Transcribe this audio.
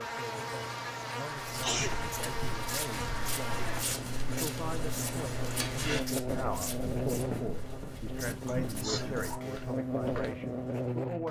Power, 4 force, is translated to a series of atomic vibration.